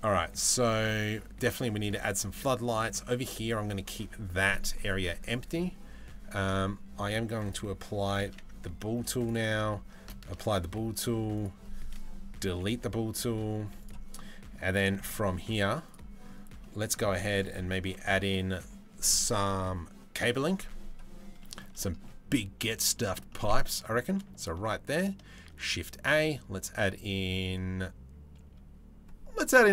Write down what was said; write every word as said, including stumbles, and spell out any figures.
All right, so definitely we need to add some floodlights. Over here, I'm going to keep that area empty. Um, I am going to apply the bull tool now. Apply the bull tool, delete the bull tool, and then from here, let's go ahead and maybe add in some cabling, some big get stuffed pipes, I reckon. So right there, Shift A, let's add in, let's add in